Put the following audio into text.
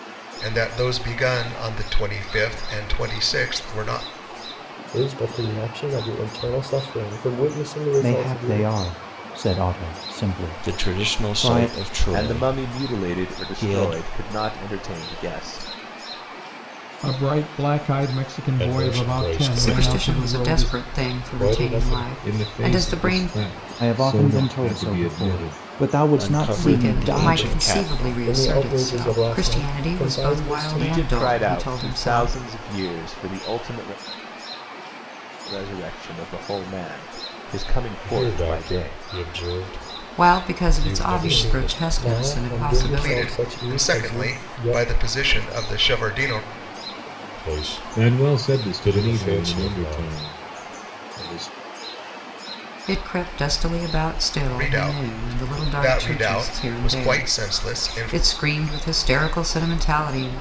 and that those begun on the 25th and 26th were not. It is but the reaction of your internal suffering from witnessing the results. Mayhap they are, said Otto, simply. The traditional site of Troy and the mummy mutilated or destroyed could not entertain the guess. A bright, black-eyed Mexican boy of about 10. Superstition was a desperate thing for retaining life, and as the brain... I have often been told so before, but thou wouldst not see me die. Might conceivably reassert itself. Christianity was both wild and dull, he told himself. Thousands of years for the ultimate resurrection of the whole man, his coming forth by day. He observed. While, because of its obvious grotesqueness and impossibility. And secondly, by the position of the Shavardino. Manuel said this to Benito in an undertone. It crept dustily about still in the little dark churches here and there. It screamed with hysterical sentimentality